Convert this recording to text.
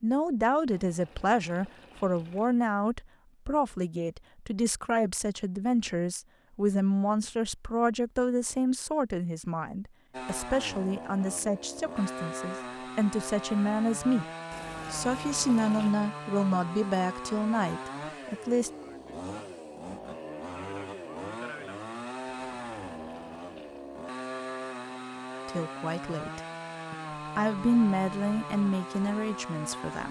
No doubt it is a pleasure for a worn-out profligate to describe such adventures with a monstrous project of the same sort in his mind, especially under such circumstances and to such a man as me. Sofya Semyonovna will not be back till night, at least. Till quite late. I've been meddling and making arrangements for them.